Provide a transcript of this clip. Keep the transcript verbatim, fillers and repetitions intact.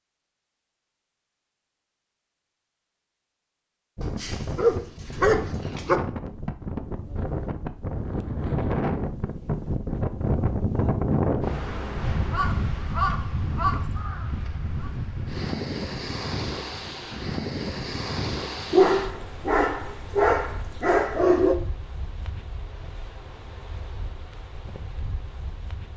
(no speech)